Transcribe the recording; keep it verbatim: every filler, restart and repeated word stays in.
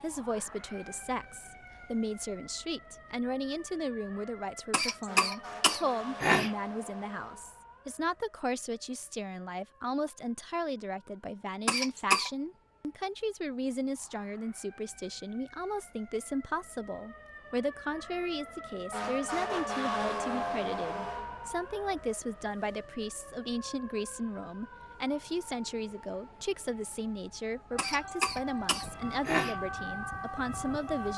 His voice betrayed his sex. The maidservant shrieked, and running into the room where the rites were performing, told that a man was in the house. Is not the course which you steer in life almost entirely directed by vanity and fashion? In countries where reason is stronger than superstition, we almost think this impossible. Where the contrary is the case, there is nothing too hard to be credited. Something like this was done by the priests of ancient Greece and Rome, and a few centuries ago, tricks of the same nature were practiced by the monks and other libertines upon some of the visual